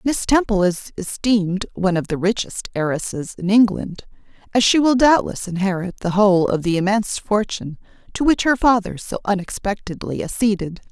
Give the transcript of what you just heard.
Miss Temple is esteemed one of the richest heiresses in England, as she will doubtless inherit the whole of the immense fortune to which her father so unexpectedly acceded.